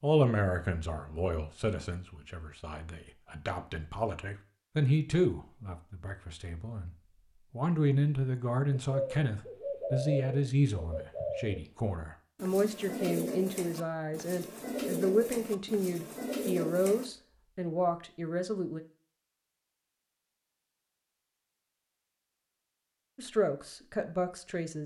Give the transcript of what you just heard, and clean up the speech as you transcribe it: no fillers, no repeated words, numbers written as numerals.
all Americans are loyal citizens, whichever side they adopt in politics. Then he, too, left the breakfast table and, wandering into the garden, saw Kenneth busy at his easel in a shady corner. A moisture came into his eyes, and as the whipping continued, he arose and walked irresolutely. 2 strokes cut Buck's traces.